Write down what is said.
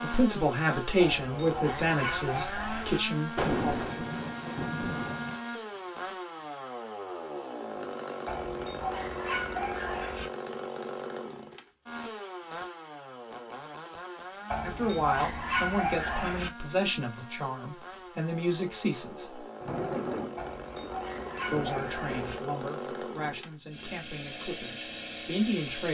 The principal habitation, with its annexes, kitchen, and office. After a while, someone gets permanent possession of the charm, and the music ceases. Goes our train of lumber, rations, and camping equipment. The Indian Trail